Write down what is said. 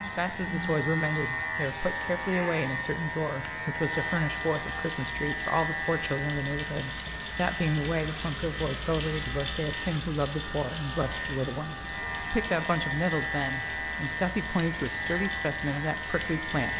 As fast as the toys were mended, they were put carefully away in a certain drawer, which was to furnish forth a Christmas tree for all the poor children of the neighborhood. That being the way the Plumfield boys celebrated the birthday of Him who loved the poor and blessed the little ones. "Pick that bunch of nettles, then," and Stuffy pointed to a sturdy specimen of that prickly plant